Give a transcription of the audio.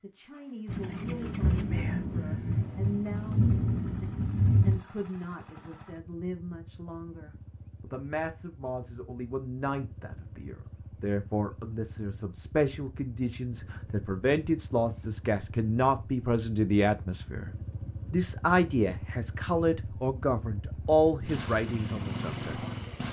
The Chinese were really going and now and could not, it was said, live much longer. But the massive Mars is only 1/9 that of the Earth. Therefore, unless there are some special conditions that prevent its loss, this gas cannot be present in the atmosphere. This idea has colored or governed all his writings on the subject.